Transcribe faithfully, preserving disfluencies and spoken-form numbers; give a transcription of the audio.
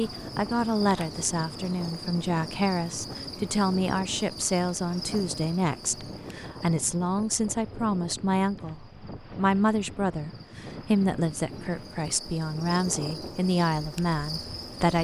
I got a letter this afternoon from Jack Harris to tell me our ship sails on Tuesday next, and it's long since I promised my uncle, my mother's brother, him that lives at Kirk Christ beyond Ramsey in the Isle of Man,